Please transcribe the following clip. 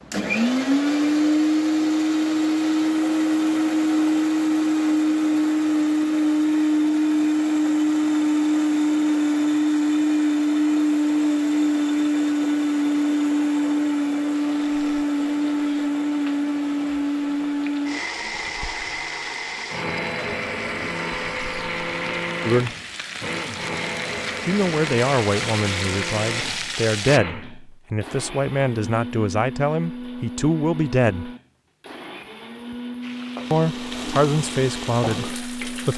Good. You know where they are, white woman, he replied. They are dead, and if this white man does not do as I tell him, he too will be dead. Tarzan's face clouded. With